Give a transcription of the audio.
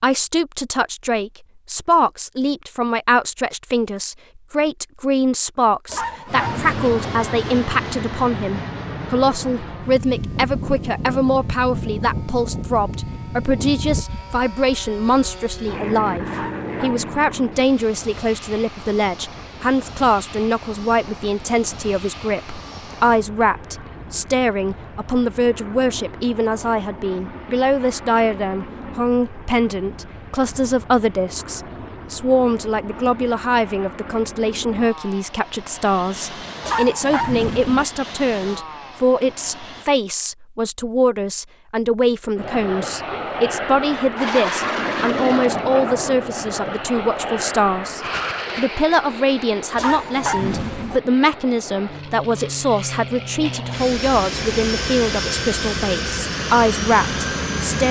I stooped to touch Drake. Sparks leaped from my outstretched fingers, great green sparks that crackled as they impacted upon him. Colossal, rhythmic, ever quicker, ever more powerfully that pulse throbbed, a prodigious vibration monstrously alive. He was crouching dangerously close to the lip of the ledge, hands clasped and knuckles white with the intensity of his grip, eyes rapt, staring, upon the verge of worship even as I had been. Below this diadem hung, pendant, clusters of other discs, swarmed like the globular hiving of the constellation Hercules' captured stars. In its opening it must have turned, for its face was toward us and away from the cones. Its body hid the disk and almost all the surfaces of the two watchful stars. The pillar of radiance had not lessened, but the mechanism that was its source had retreated whole yards within the field of its crystal base. Eyes rapt, staring